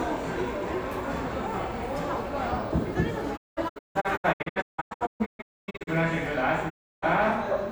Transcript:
(no speech)